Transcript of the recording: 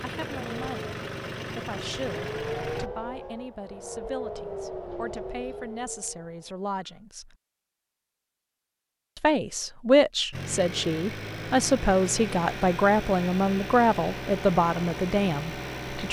I have no money, if I should, to buy anybody's civilities or to pay for necessaries or lodgings. Face, which, said she, I suppose he got by grappling among the gravel at the bottom of the dam.